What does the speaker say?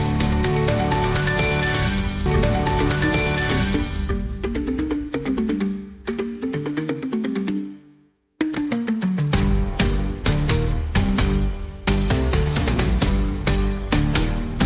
(no speech)